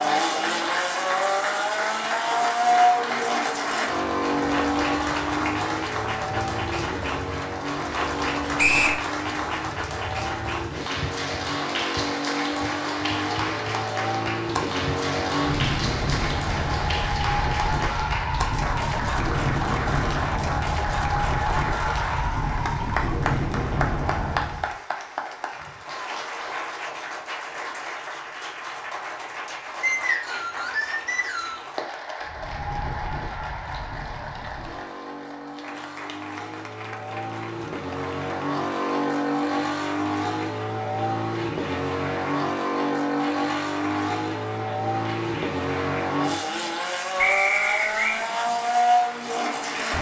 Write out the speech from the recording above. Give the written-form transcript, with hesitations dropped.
(no speech)